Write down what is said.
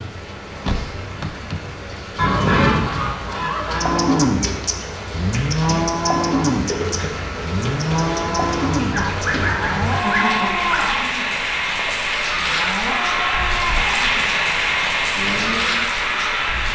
(no speech)